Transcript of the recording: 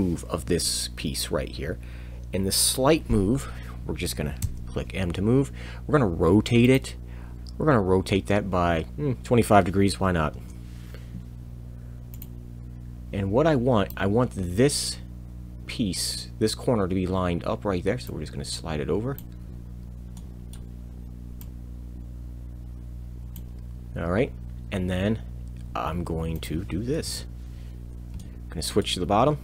move of this piece right here. And the slight move, we're just going to click M to move. We're going to rotate it. We're going to rotate that by 25 degrees, why not? And what I want this piece, this corner to be lined up right there, so we're just going to slide it over. Alright, and then I'm going to do this. I'm going to switch to the bottom.